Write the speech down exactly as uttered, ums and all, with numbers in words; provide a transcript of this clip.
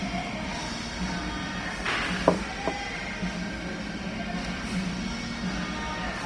(no speech)